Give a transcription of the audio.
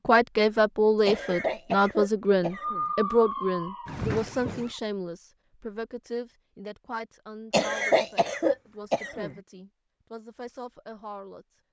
Quiet gave up all the effort. Now it was a grin. A broad grin. There was something shameless, provocative in that quite unchildish face. It was depravity. It was the face of a harlot.